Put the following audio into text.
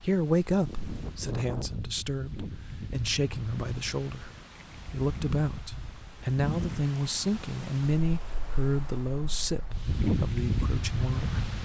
"Here, wake up," said Hansen, disturbed, and shaking her by the shoulder. He looked about, and now the thing was sinking, and Minnie heard the low sip of the encroaching water.